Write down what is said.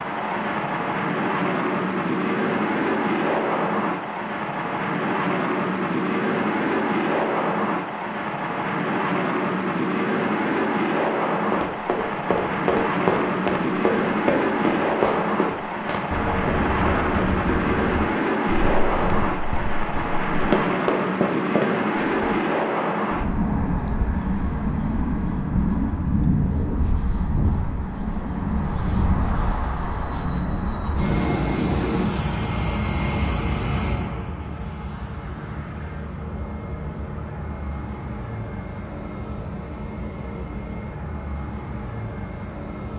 (no speech)